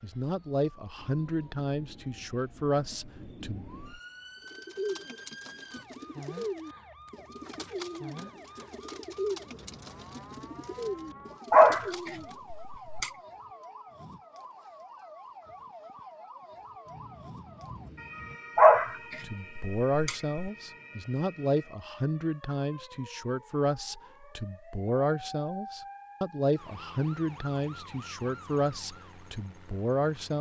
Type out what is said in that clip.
Is not life 100 times too short for us to... bore ourselves? Is not life 100 times too short for us to bore ourselves? Not life 100 times too short for us to bore ourselves?